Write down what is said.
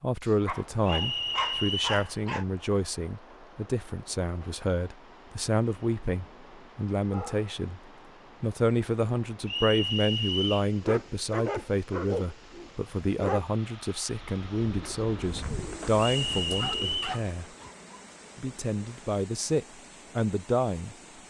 After a little time, through the shouting and rejoicing, a different sound was heard, the sound of weeping and lamentation, not only for the hundreds of brave men who were lying dead beside the fatal river, but for the other hundreds of sick and wounded soldiers, dying for want of care. Be tended by the sick and the dying,